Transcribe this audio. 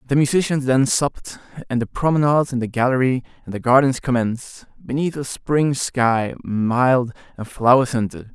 The musicians then supped, and the promenades in the gallery and the gardens commenced, beneath a spring sky, mild and flower-scented.